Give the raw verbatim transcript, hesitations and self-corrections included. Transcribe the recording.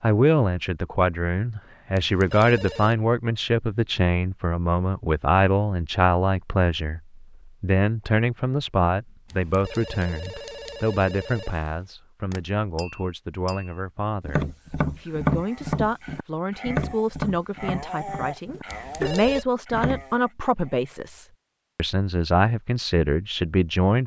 "I will," answered the quadroon, as she regarded the fine workmanship of the chain for a moment with idle and childlike pleasure. Then, turning from the spot, they both returned, though by different paths, from the jungle towards the dwelling of her father. "If you are going to start the Florentine School of Stenography and Typewriting, you may as well start it on a proper basis. Persons, as I have considered, should be joined